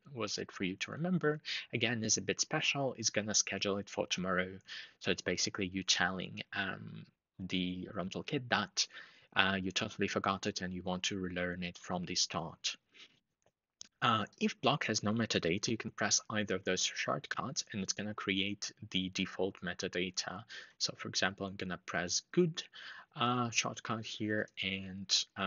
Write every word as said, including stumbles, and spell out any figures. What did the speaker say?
was it for you to remember? Again, is a bit special. It's gonna schedule it for tomorrow. So it's basically you telling um, the ROM toolkit that uh, you totally forgot it and you want to relearn it from the start. Uh, if block has no metadata, you can press either of those shortcuts and it's gonna create the default metadata. So for example, I'm gonna press good uh, shortcut here and uh,